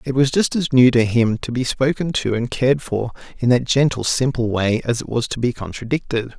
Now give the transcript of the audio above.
It was just as new to him to be spoken to and cared for in that gentle, simple way as it was to be contradicted.